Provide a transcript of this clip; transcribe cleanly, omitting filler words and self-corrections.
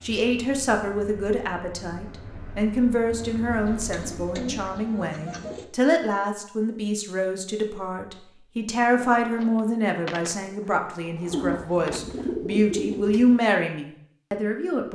She ate her supper with a good appetite, and conversed in her own sensible and charming way, till at last, when the beast rose to depart, he terrified her more than ever by saying abruptly in his gruff voice, "Beauty, will you marry me?" Either of you